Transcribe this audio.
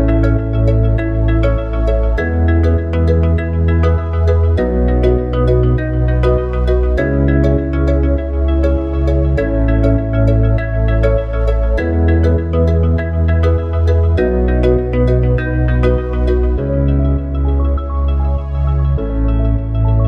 (no speech)